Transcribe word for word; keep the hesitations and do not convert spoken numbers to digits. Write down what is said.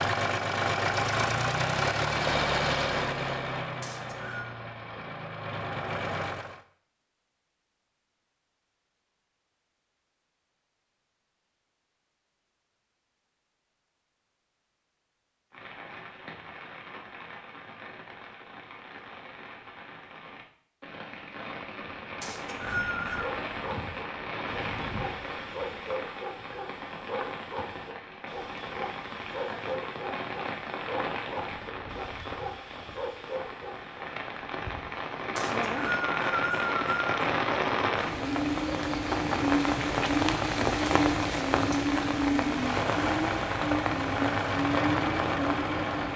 (no speech)